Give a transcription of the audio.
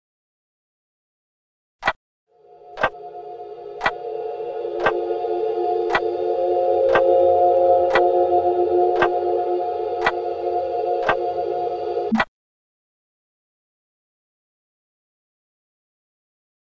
(no speech)